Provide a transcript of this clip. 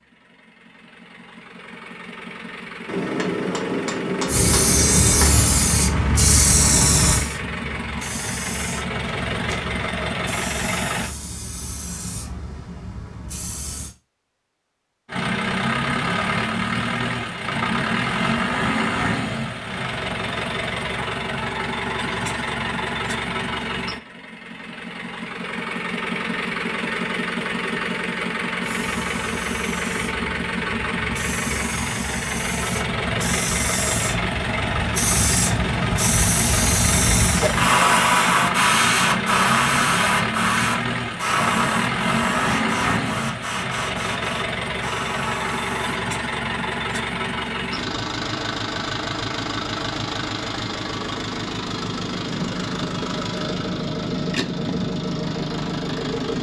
(no speech)